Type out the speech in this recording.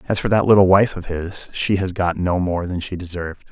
As for that little wife of his, she has got no more than she deserved.